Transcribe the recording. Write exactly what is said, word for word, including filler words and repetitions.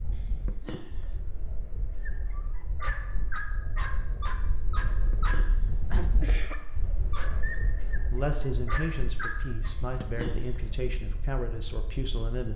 lest his impatience for peace might bear the imputation of cowardice or pusillanimity.